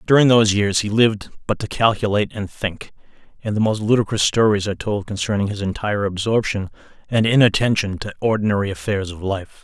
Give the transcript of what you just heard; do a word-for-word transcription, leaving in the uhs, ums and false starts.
During those years, he lived but to calculate and think, and the most ludicrous stories are told concerning his entire absorption and inattention to ordinary affairs of life.